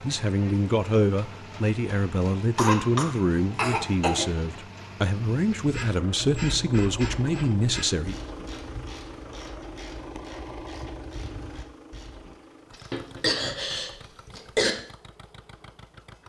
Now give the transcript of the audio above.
Having been got over, Lady Arabella led them into another room where tea was served. I have arranged with Adam certain signals which may be necessary.